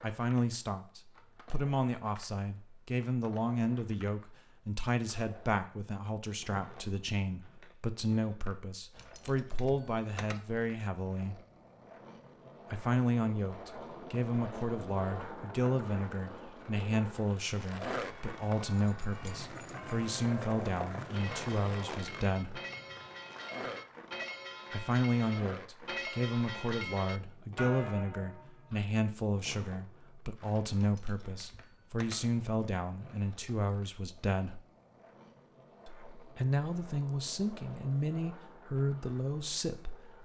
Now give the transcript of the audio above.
I finally stopped, put him on the offside, gave him the long end of the yoke, and tied his head back with that halter strap to the chain, but to no purpose, for he pulled by the head very heavily. I finally unyoked, gave him a quart of lard, a gill of vinegar, and a handful of sugar, but all to no purpose, for he soon fell down and in 2 hours was dead. I finally unyoked, gave him a quart of lard, a gill of vinegar, and a handful of sugar, but all to no purpose, for he soon fell down and in 2 hours was dead. And now the thing was sinking, and Minnie heard the low sip